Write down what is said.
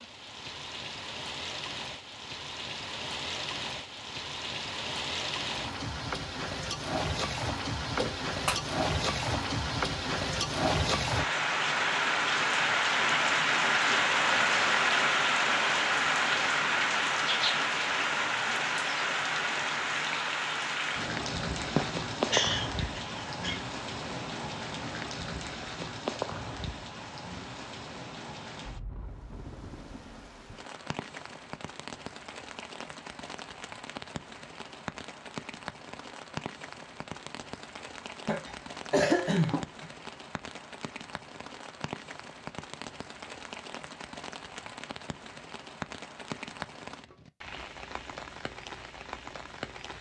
(no speech)